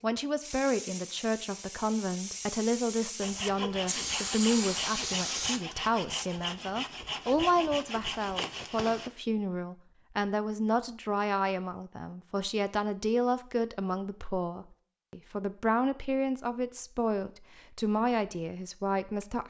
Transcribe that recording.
When she was buried in the church of the convent, at a little distance yonder, if the moon was up you might see the towers, dear ma'amselle. All my lord's vassals followed the funeral, and there was not a dry eye among them, for she had done a deal of good among the poor. For the brown appearance of it spoiled, to my idea, his white moustache.